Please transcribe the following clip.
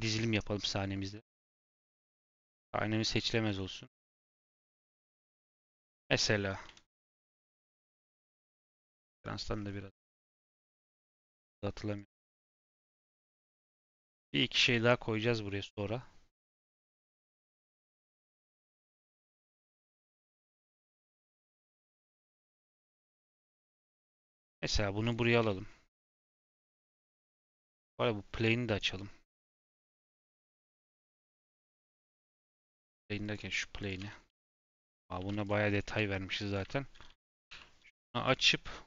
dizilim yapalım sahnemizde. Sahnemiz seçilemez olsun. Mesela Fransa'dan da biraz hatırlamıyorum. Bir iki şey daha koyacağız buraya sonra. Mesela bunu buraya alalım. Bu plane'i de açalım. Plane derken şu plane'i. Buna bayağı detay vermişiz zaten. Şunu açıp